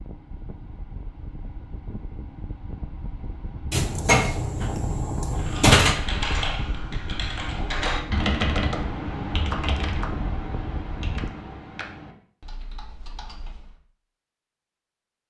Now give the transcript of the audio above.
(no speech)